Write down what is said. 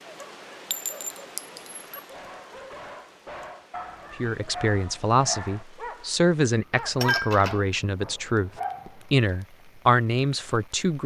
Pure experience philosophy serve as an excellent corroboration of its truth. Inner are names for two